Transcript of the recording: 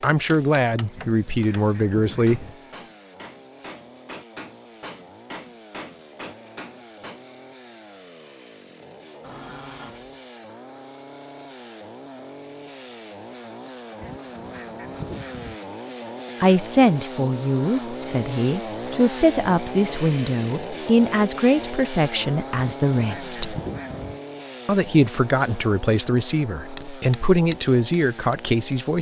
I'm sure glad, he repeated more vigorously. I sent for you, said he, to fit up this window in as great perfection as the rest. Now that he had forgotten to replace the receiver, and putting it to his ear caught Casey's voice